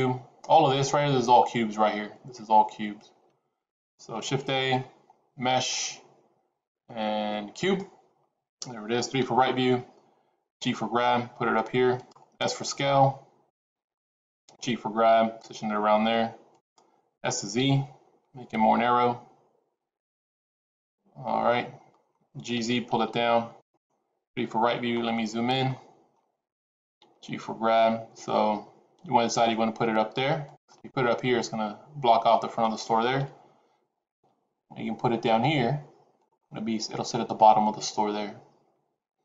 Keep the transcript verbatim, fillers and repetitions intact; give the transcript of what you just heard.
all of this right here, this is all cubes right here. This is all cubes. So Shift A, Mesh, and Cube. There it is, three for right view, G for grab, put it up here, S for scale, G for grab, position it around there, S to Z, make it more narrow. All right, G Z, pull it down, three for right view, let me zoom in, G for grab, so you want to decide you want to put it up there. If you put it up here, it's going to block out the front of the store there. You can put it down here, it'll be it'll sit at the bottom of the store there.